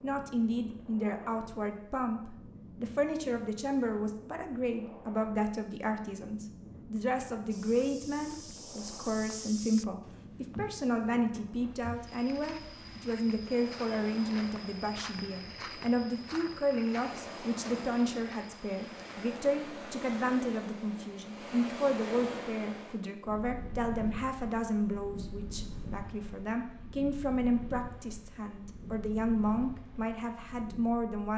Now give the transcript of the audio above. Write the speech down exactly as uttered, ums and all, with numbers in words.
not indeed in their outward pomp. The furniture of the chamber was but a grade above that of the artisans. The dress of the great man was coarse and simple. If personal vanity peeped out anywhere, it was in the careful arrangement of the bushy beard, and of the few curling locks which the tonsure had spared. Victory took advantage of the confusion, and before the work pair could recover, dealt them half a dozen blows which, luckily for them, came from an unpracticed hand, or the young monk might have had more than one